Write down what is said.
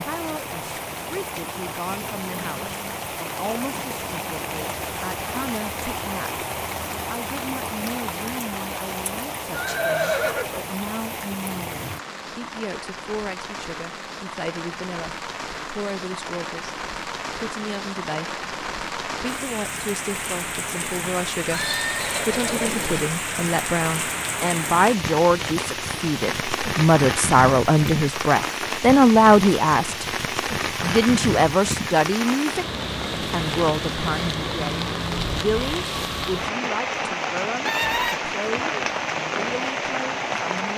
Carol instinctively gone from the house, and almost instinctively Hannah took naps. I did not know then why I liked such things, but now I know. Beat the yolks of 4 eggs with sugar and flavour with vanilla. Pour over the strawberries. Put in the oven to bake. Beat the whites to a stiff froth with some pulverised sugar. Put on top of the pudding and let brown. And by George, you succeeded, muttered Cyril under his breath. Then aloud he asked, "Didn't you ever study music?" And whirled upon him again. "Billy, would you like to learn to play, really play